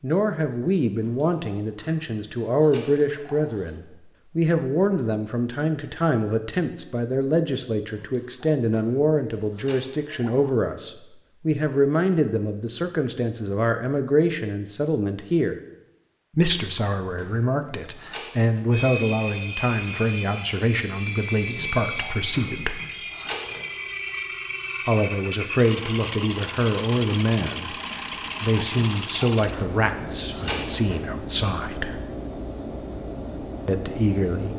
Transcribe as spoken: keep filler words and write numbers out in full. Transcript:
Nor have we been wanting in attentions to our British brethren. We have warned them from time to time of attempts by their legislature to extend an unwarrantable jurisdiction over us. We have reminded them of the circumstances of our emigration and settlement here." Mister Sowerberry remarked it, and without allowing time for any observation on the good lady's part, proceeded. Oliver was afraid to look at either her or the man. They seemed so like the rats he had seen outside. Said eagerly,